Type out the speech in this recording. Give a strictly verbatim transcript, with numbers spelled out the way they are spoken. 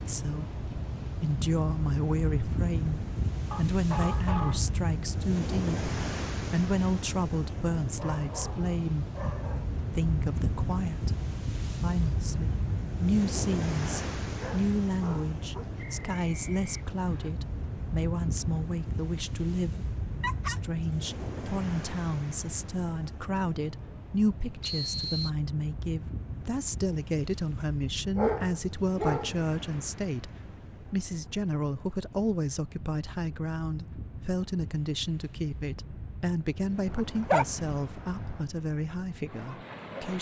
So endure my weary frame, and when thy anguish strikes too deep, and when all troubled burns life's flame, think of the quiet, final sleep. New scenes, new language, skies less clouded, may once more wake the wish to live. Strange, foreign towns, astir and crowded, new pictures to the mind may give. Thus delegated on her mission, as it were by church and state, Missus General, who had always occupied high ground, felt in a condition to keep it, and began by putting herself up at a very high figure.